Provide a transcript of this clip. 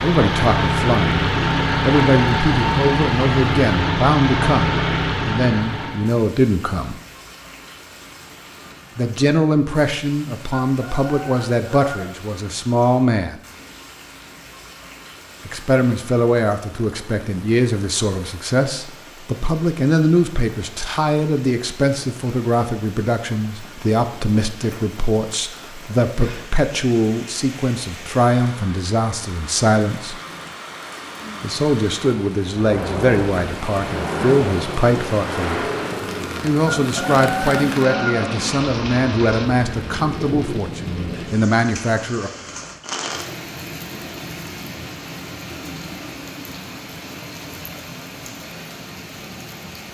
Everybody talked of flying. Everybody repeated over and over again, bound to come. And then, it didn't come. The general impression upon the public was that Butteridge was a small man. Experiments fell away after 2 expectant years of this sort of success. The public and then the newspapers, tired of the expensive photographic reproductions, the optimistic reports, the perpetual sequence of triumph and disaster and silence. The soldier stood with his legs very wide apart and filled his pipe thoughtfully. He was also described quite incorrectly as the son of a man who had amassed a comfortable fortune in the manufacture of